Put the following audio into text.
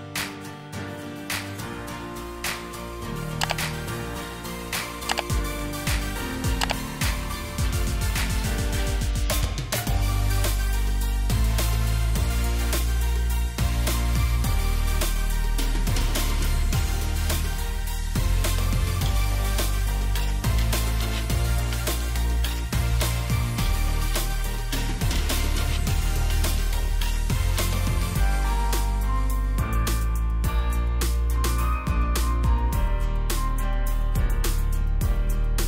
(no speech)